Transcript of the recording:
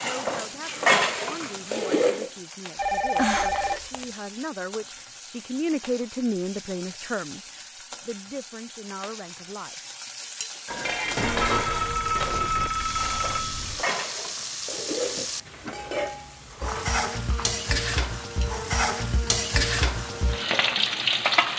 She had another which she communicated to me in the plainest terms. The difference in our rank of life.